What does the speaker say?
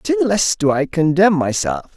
Till less do I condemn myself.